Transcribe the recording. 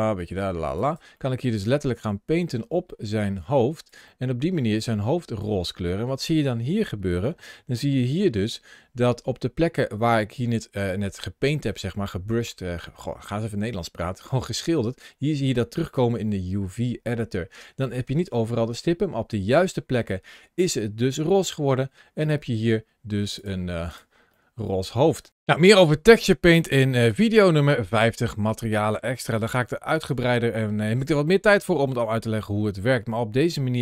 een beetje daar, lala. Kan ik hier dus letterlijk gaan painten op zijn hoofd. En op die manier zijn hoofd roze kleuren. En wat zie je dan hier gebeuren? Dan zie je hier dus dat op de plekken waar ik hier net gepaint heb, zeg maar, gebrushed, ga eens even Nederlands praten, gewoon geschilderd. Hier zie je dat terugkomen in de UV editor. Dan heb je niet overal de stippen, maar op de juiste plekken is het dus roze geworden. En heb je hier dus een roze hoofd. Nou, meer over Texture Paint in video nummer 50, materialen extra. Daar ga ik er uitgebreider en neem ik er wat meer tijd voor om het al uit te leggen hoe het werkt. Maar op deze manier